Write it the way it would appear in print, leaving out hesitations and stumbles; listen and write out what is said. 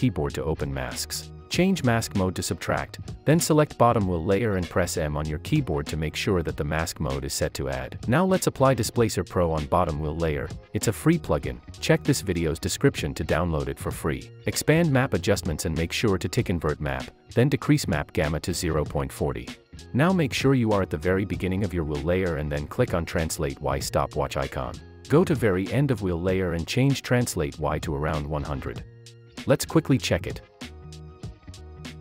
keyboard to open masks. Change mask mode to subtract, then select bottom wheel layer and press M on your keyboard to make sure that the mask mode is set to add. Now let's apply Displacer Pro on bottom wheel layer. It's a free plugin. Check this video's description to download it for free. Expand map adjustments and make sure to tick invert map, then decrease map gamma to 0.40. Now make sure you are at the very beginning of your wheel layer and then click on Translate Y stopwatch icon. Go to very end of wheel layer and change Translate Y to around 100. Let's quickly check it.